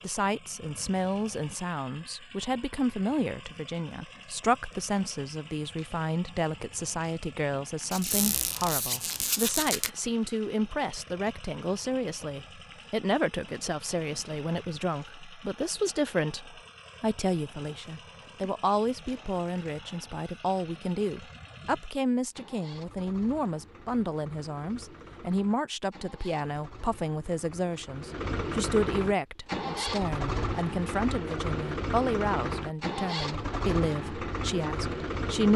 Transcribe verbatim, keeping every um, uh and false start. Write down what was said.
The sights and smells and sounds, which had become familiar to Virginia, struck the senses of these refined, delicate society girls as something horrible. The sight seemed to impress the rectangle seriously. It never took itself seriously when it was drunk, but this was different. I tell you, Felicia, there will always be poor and rich in spite of all we can do. Up came Mister King with an enormous bundle in his arms, and he marched up to the piano, puffing with his exertions. He stood erect and stern, and confronted Virginia, fully roused and determined. "He live?" she asked. She knew